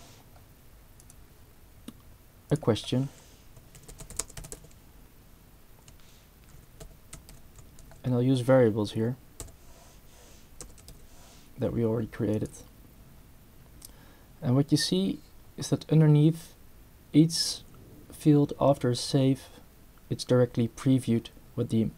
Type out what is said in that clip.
a question and I'll use variables here that we already created. And what you see is that underneath each field after a save, it's directly previewed what the